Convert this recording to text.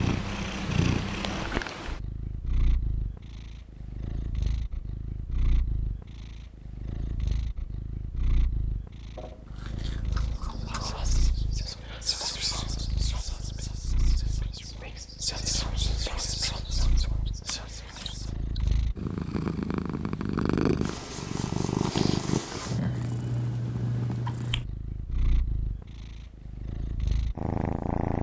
(no speech)